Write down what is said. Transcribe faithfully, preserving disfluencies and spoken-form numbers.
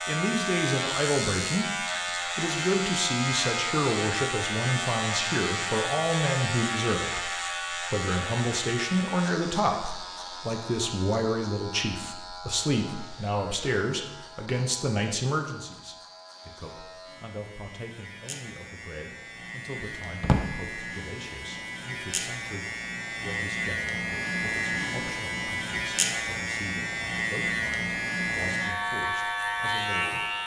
In these days of idol breaking, it is good to see such hero worship as one finds here for all men who deserve it, whether in humble station or near the top, like this wiry little chief, asleep, now upstairs, against the night's emergencies. Hiccup, and of partaking only of the bread until the time of Galatius, which is centered when this gathering with its optional countries of receiving both times was enforced as a law